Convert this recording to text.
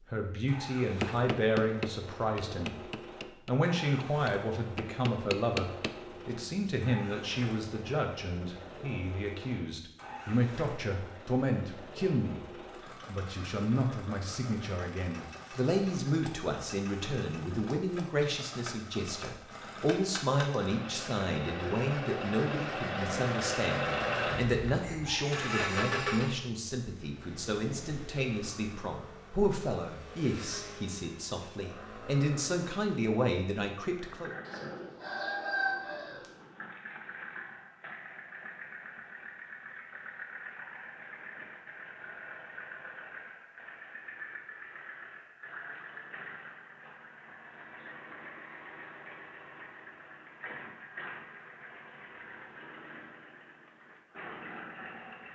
Her beauty and high bearing surprised him, and when she inquired what had become of her lover, it seemed to him that she was the judge and he the accused. You may torture, torment, kill me, but you shall not have my signature again. The ladies moved to us in return with the winning graciousness of gesture, all smile on each side in a way that nobody could misunderstand, and that nothing short of a great national sympathy could so instantaneously prompt. Poor fellow! Yes, he said softly, and in so kindly a way that I crept close.